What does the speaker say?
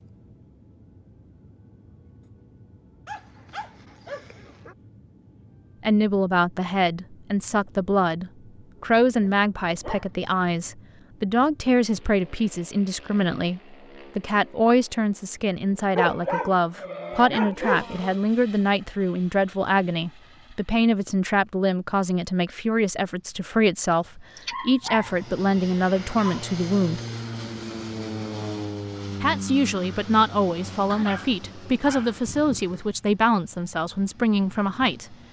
and nibble about the head and suck the blood. Crows and magpies peck at the eyes. The dog tears his prey to pieces indiscriminately. The cat always turns the skin inside out like a glove. Caught in a trap, it had lingered the night through in dreadful agony, the pain of its entrapped limb causing it to make furious efforts to free itself, each effort but lending another torment to the wound. Cats usually, but not always, fall on their feet, because of the facility with which they balance themselves when springing from a height.